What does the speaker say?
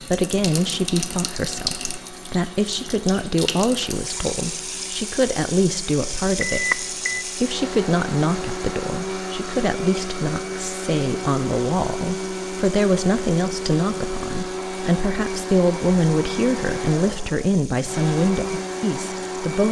But again she bethought herself that if she could not do all she was told, she could at least do a part of it. If she could not knock at the door, she could at least knock, say, on the wall, for there was nothing else to knock upon, and perhaps the old woman would hear her and lift her in by some window. Please, the